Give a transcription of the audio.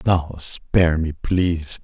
Now spare me, please.